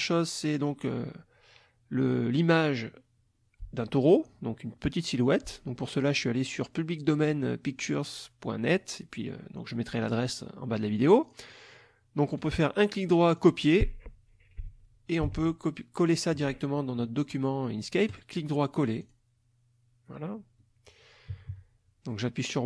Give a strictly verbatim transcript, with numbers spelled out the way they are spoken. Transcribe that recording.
chose, c'est donc euh, l'image d'un taureau, donc une petite silhouette. Donc pour cela, je suis allé sur public domain pictures point net, et puis euh, donc je mettrai l'adresse en bas de la vidéo. Donc on peut faire un clic droit, copier, et on peut coller ça directement dans notre document Inkscape, clic droit, coller. Voilà. Donc j'appuie sur